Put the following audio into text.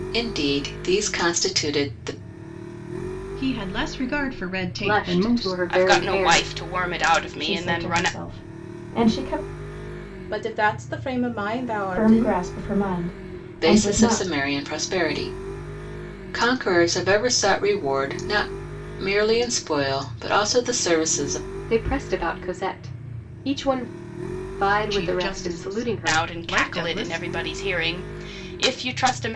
Indeed, these constituted the... He had less regard for red tape than most. I've got no wife to worm it out of me and then run out. And she kept... But if that's the frame of mind thou art in... Firm grasp of her mind. Basis of Cimmerian prosperity. Conquerors have ever sought reward, not merely in spoil, but also the services of... They pressed about Cosette. Each one vied with the rest in saluting her. Out and cackle it in everybody's hearing. If you trust a